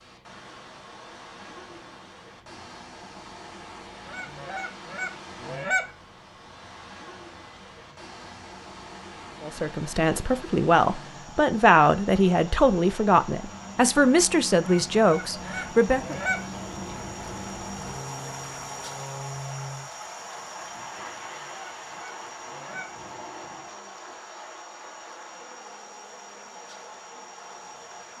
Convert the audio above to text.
Circumstance perfectly well, but vowed that he had totally forgotten it. As for Mr. Sedley's jokes, Rebecca...